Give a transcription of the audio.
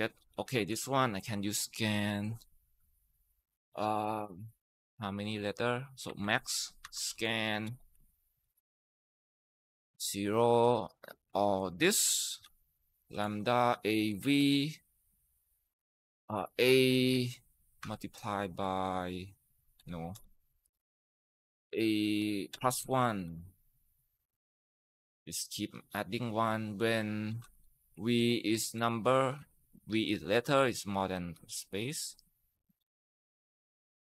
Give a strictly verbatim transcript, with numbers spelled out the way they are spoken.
Okay, this one I can use scan. Um, how many letter? So max scan zero or this lambda A V uh, A multiplied by no A plus one. Just keep adding one when V is number, V is letter is more than space.